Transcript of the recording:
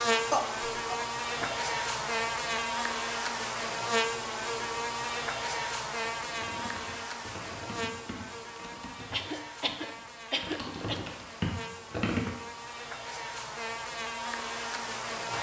(no speech)